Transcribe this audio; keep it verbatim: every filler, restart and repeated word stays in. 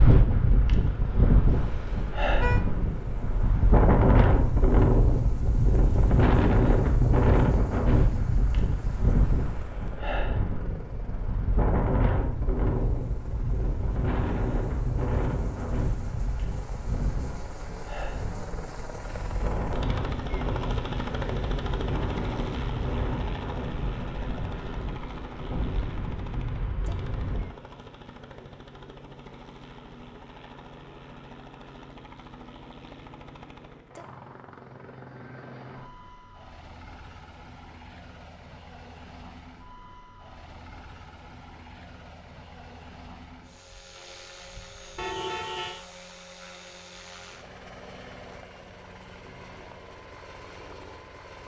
(no speech)